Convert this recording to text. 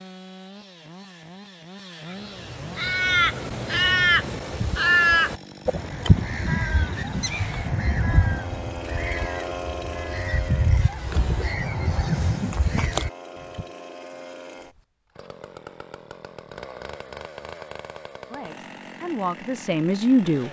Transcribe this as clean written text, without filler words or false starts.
Legs can walk the same as you do.